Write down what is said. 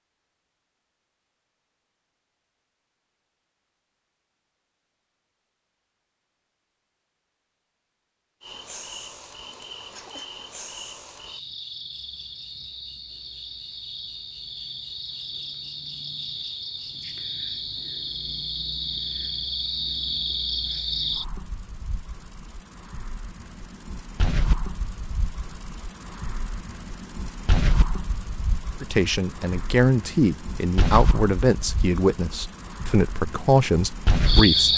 And a guarantee in the outward events he had witnessed. Infinite precautions, reefs,